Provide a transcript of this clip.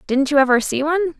Didn't you ever see one?